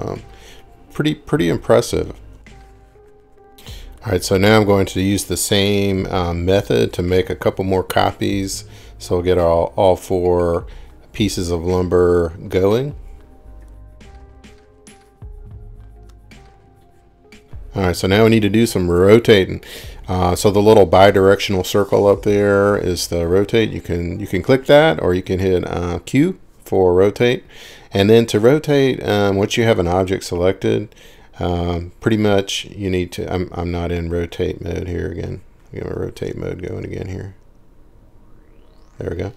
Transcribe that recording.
Pretty impressive. All right, so now I'm going to use the same method to make a couple more copies. So we'll get all 4 pieces of lumber going. All right, so now we need to do some rotating. So the little bi-directional circle up there is the rotate. You can click that, or you can hit Q for rotate. And then to rotate, once you have an object selected, pretty much you need to, I'm not in rotate mode here again. I'm going to rotate mode going again here. There we go.